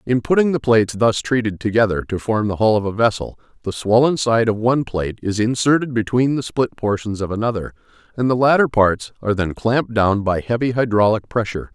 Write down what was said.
In putting the plates thus treated together to form the hull of a vessel, the swollen side of one plate is inserted between the split portions of another, and the latter parts are then clamped down by heavy hydraulic pressure.